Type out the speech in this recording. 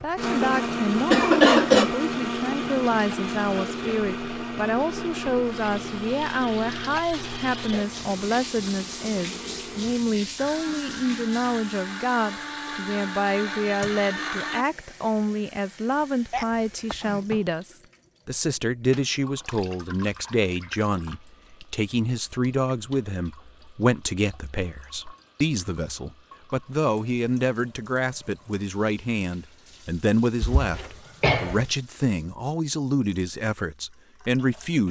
That induction not only completely tranquilizes our spirit, but also shows us where our highest happiness or blessedness is, namely solely in the knowledge of God, whereby we are led to act only as love and piety shall bid us. The sister did as she was told, and next day Janni, taking his 3 dogs with him, went to get the pears. He seized the vessel, but though he endeavored to grasp it with his right hand, and then with his left, the wretched thing always eluded his efforts, and refused